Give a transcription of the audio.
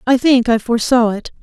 I think I foresaw it.